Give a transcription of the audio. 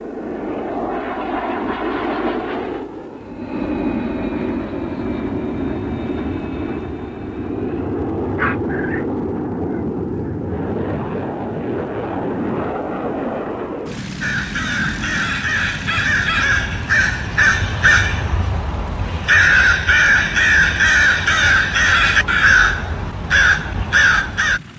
(no speech)